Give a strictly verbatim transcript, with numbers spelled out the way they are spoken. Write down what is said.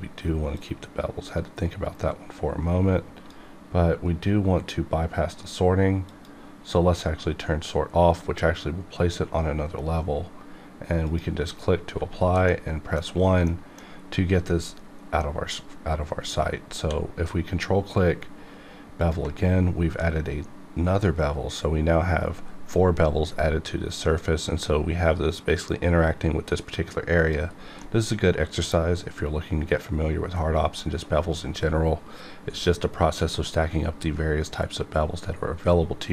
We do want to keep the bevels. Had to think about that one for a moment. But we do want to bypass the sorting. So let's actually turn sort off, which actually will place it on another level. And we can just click to apply and press one to get this out of our out of our site. So if we control click bevel again, we've added a, another bevel. So we now have four bevels added to this surface, and so we have this basically interacting with this particular area. This is a good exercise if you're looking to get familiar with hard ops and just bevels in general. It's just a process of stacking up the various types of bevels that are available to you.